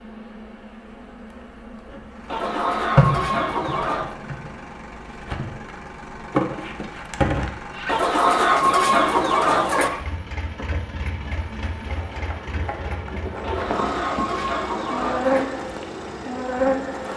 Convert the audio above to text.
(no speech)